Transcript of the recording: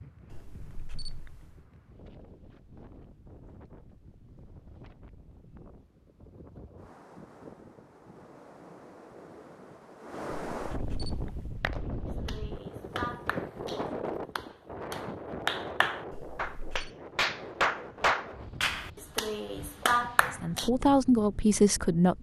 And 4,000 gold pieces could not